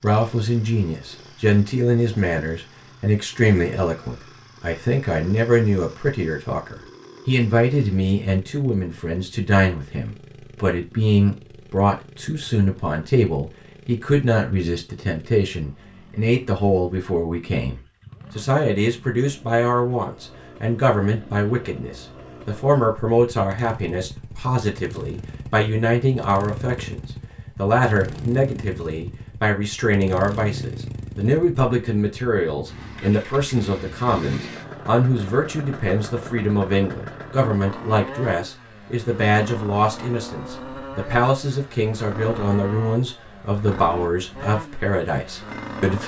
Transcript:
Ralph was ingenious, genteel in his manners, and extremely eloquent. I think I never knew a prettier talker. He invited me and 2 women friends to dine with him, but it being brought too soon upon table, he could not resist the temptation, and ate the whole before we came. Society is produced by our wants, and government by wickedness. The former promotes our happiness positively by uniting our affections, the latter negatively by restraining our vices. The new republican materials in the persons of the Commons, on whose virtue depends the freedom of England. Government, like dress, is the badge of lost innocence. The palaces of kings are built on the ruins of the bowers of paradise.